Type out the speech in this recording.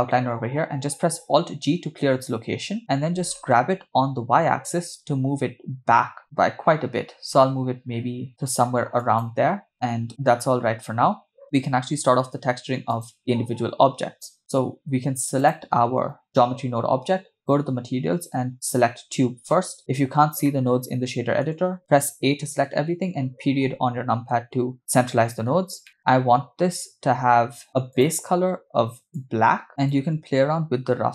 outliner over here and just press Alt-G to clear its location, and then just grab it on the Y-axis to move it back by quite a bit. So I'll move it maybe to somewhere around there, and that's all right for now. We can actually start off the texturing of the individual objects. So we can select our geometry node object, go to the materials and select tube first. If you can't see the nodes in the shader editor, press A to select everything and period on your numpad to centralize the nodes. I want this to have a base color of black, and you can play around with the rough